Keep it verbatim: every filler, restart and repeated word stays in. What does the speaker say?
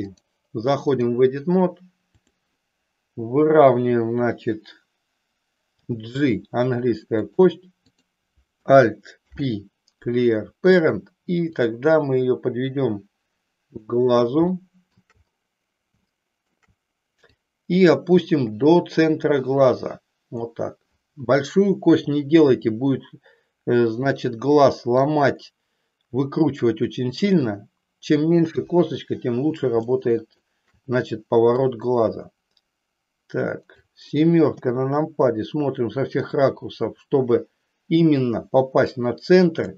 Заходим в Edit Mode. Выравниваем, значит, G, английская кость, Alt-P, Clear Parent. И тогда мы ее подведем к глазу. И опустим до центра глаза. Вот так. Большую кость не делайте. Будет, значит, глаз ломать, выкручивать очень сильно. Чем меньше косточка, тем лучше работает, значит, поворот глаза. Так. Семерка на нампаде. Смотрим со всех ракурсов, чтобы именно попасть на центр.